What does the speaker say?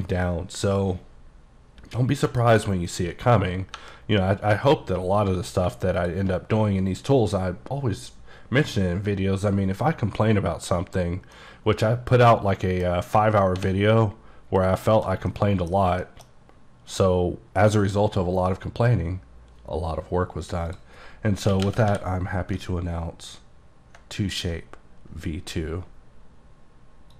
down. So don't be surprised when you see it coming. You know, I hope that a lot of the stuff that I end up doing in these tools, I always mention it in videos. I mean, if I complain about something, which I put out like a 5-hour video where I felt I complained a lot. So as a result of a lot of complaining, a lot of work was done. And so with that, I'm happy to announce 2Shape V2.